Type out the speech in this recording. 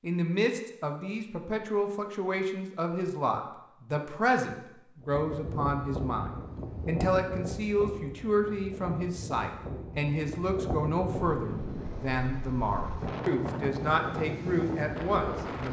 In the midst of these perpetual fluctuations of his lot, the present grows upon his mind, until it conceals futurity from his sight, and his looks go no further than the morrow. Truth does not take root at once in the